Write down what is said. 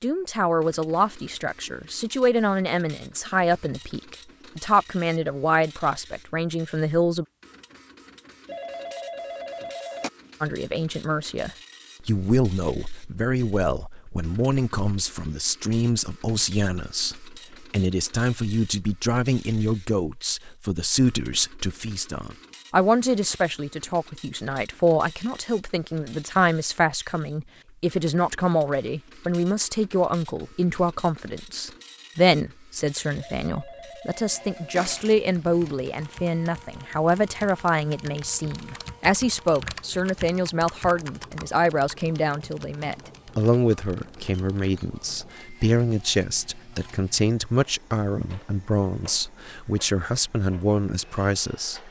Doom Tower was a lofty structure, situated on an eminence high up in the peak. The top commanded a wide prospect, ranging from the hills of ancient Mercia. You will know very well when morning comes from the streams of Oceanus, and it is time for you to be driving in your goats for the suitors to feast on. I wanted especially to talk with you tonight, for I cannot help thinking that the time is fast coming, if it has not come already, when we must take your uncle into our confidence. Then, said Sir Nathaniel, let us think justly and boldly, and fear nothing, however terrifying it may seem. As he spoke, Sir Nathaniel's mouth hardened, and his eyebrows came down till they met. Along with her came her maidens, bearing a chest that contained much iron and bronze, which her husband had won as prizes.